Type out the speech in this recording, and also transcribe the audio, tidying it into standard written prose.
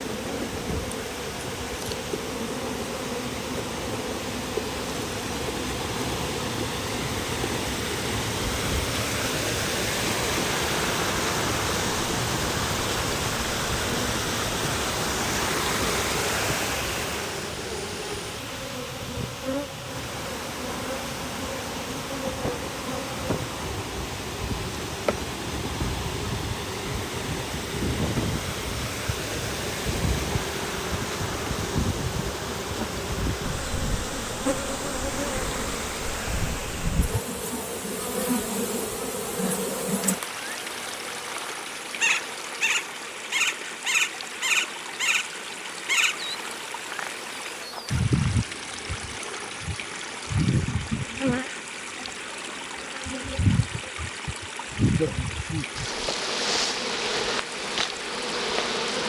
(no speech)